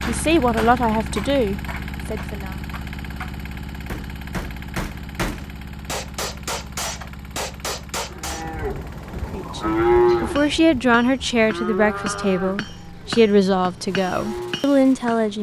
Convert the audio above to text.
You see what a lot I have to do, said Fernand. Before she had drawn her chair to the breakfast table, she had resolved to go. Little intelligent.